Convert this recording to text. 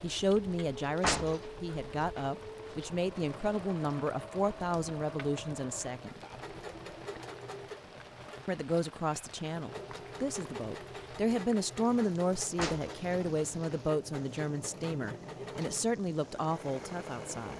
He showed me a gyroscope he had got up, which made the incredible number of 4,000 revolutions in a second. That goes across the channel. This is the boat. There had been a storm in the North Sea that had carried away some of the boats on the German steamer, and it certainly looked awful tough outside.